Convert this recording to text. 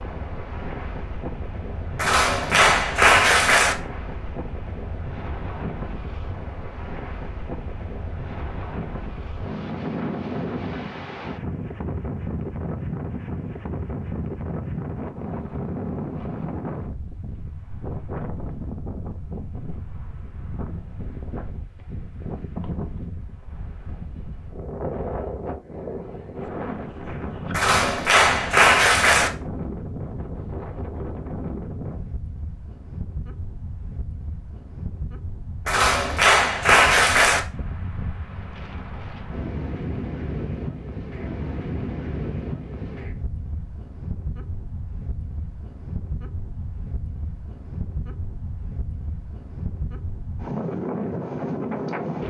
(no speech)